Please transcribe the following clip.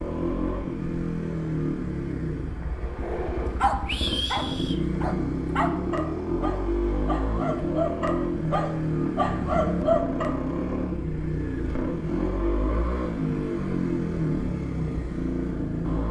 (no speech)